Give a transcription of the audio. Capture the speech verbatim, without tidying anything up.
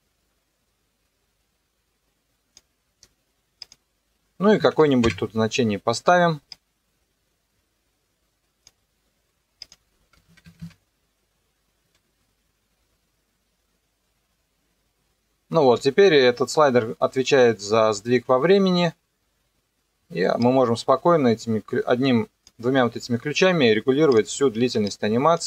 Ну и какое-нибудь тут значение поставим. Ну вот, теперь этот слайдер отвечает за сдвиг во времени. И мы можем спокойно этими, одним, двумя вот этими ключами регулировать всю длительность анимации.